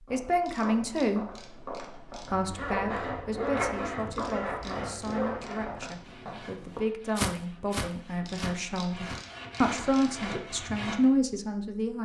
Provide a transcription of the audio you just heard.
"Is Ben coming too?" asked Bev as Betty trotted off in a silent direction with the big darling bobbing over her shoulder, much frightened at the strange noises under the ice.